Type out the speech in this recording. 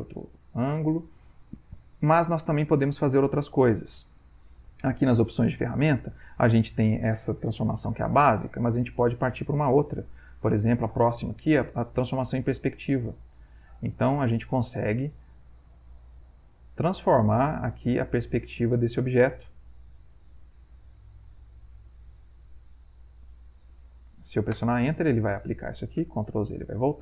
outro ângulo, mas nós também podemos fazer outras coisas. Aqui nas opções de ferramenta, a gente tem essa transformação que é a básica, mas a gente pode partir para uma outra. Por exemplo, a próxima aqui é a transformação em perspectiva. Então, a gente consegue transformar aqui a perspectiva desse objeto. Se eu pressionar Enter, ele vai aplicar isso aqui, Ctrl Z ele vai voltar.